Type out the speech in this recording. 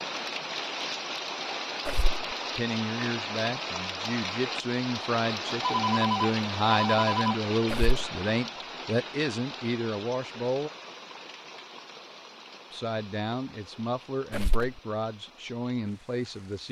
Pinning your ears back and jiu-jitsuing fried chicken and then doing high dive into a little dish that isn't either a wash bowl. Upside down, its muffler and brake rods showing in place of the